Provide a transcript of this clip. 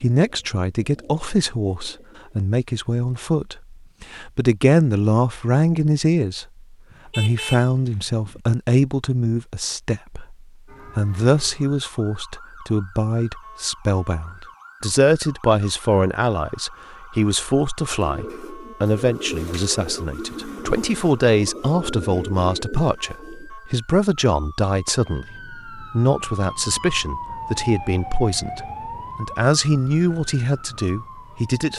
He next tried to get off his horse and make his way on foot, but again the laugh rang in his ears, and he found himself unable to move a step, and thus he was forced to abide spellbound. Deserted by his foreign allies, he was forced to fly and eventually was assassinated. 24 days after Voldemar's departure, his brother John died suddenly, not without suspicion that he had been poisoned, and as he knew what he had to do, he did it